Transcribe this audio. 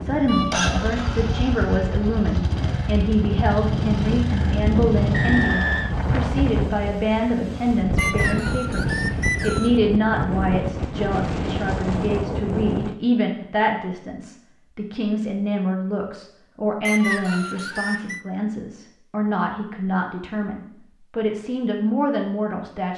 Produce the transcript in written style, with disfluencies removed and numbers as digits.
Suddenly, however, the chamber was illumined, and he beheld Henry and Anne Boleyn enter, preceded by a band of attendants bearing papers. It needed not Wyatt's jealous and sharpened gaze to read, even at that distance, the king's enamored looks, or Anne Boleyn's responsive glances. Or not, he could not determine, but it seemed of more than mortal stature.